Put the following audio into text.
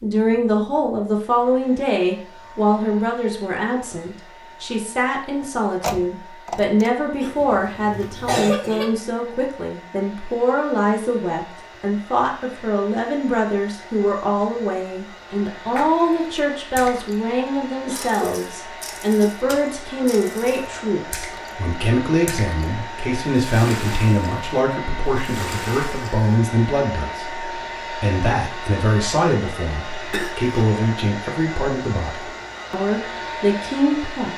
During the whole of the following day, while her brothers were absent, she sat in solitude, but never before had the time flown so quickly. Then poor Eliza wept, and thought of her 11 brothers who were all away, and all the church bells rang of themselves, and the birds came in great troops. When chemically examined, casein is found to contain a much larger proportion of the girth of bones than blood does, and that in a very soluble form, capable of reaching every part of the body. Or the king